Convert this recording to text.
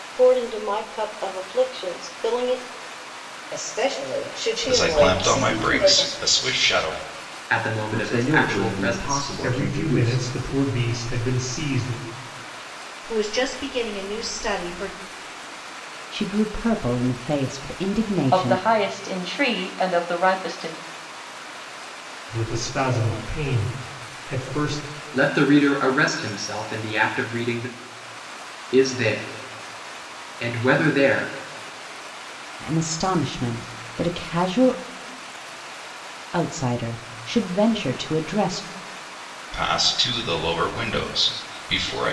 poured into my cup of afflictions, filling it. Especially should she as I clamped on my brakes, a swift shadow. At the moment of his actual presence. Every few minutes, the poor beast had been seized. Who was just beginning a new study for... She grew purple in the face with indignation. Of the highest in tree and of the ripest in... With a spasm of pain, at first... Let the reader arrest himself in the act of reading the... Is there, and whether there... An astonishment that a casual outsider should venture to address... Pass to the lower windows before I